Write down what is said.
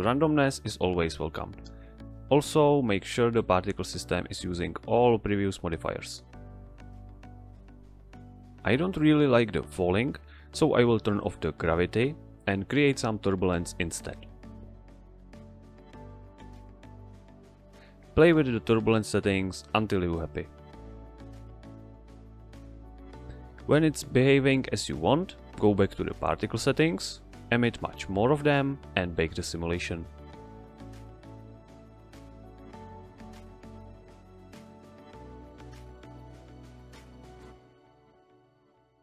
Randomness is always welcomed. Also, make sure the particle system is using all previous modifiers. I don't really like the falling, so I will turn off the gravity and create some turbulence instead. Play with the turbulence settings until you're happy. When it's behaving as you want, go back to the particle settings, emit much more of them and bake the simulation.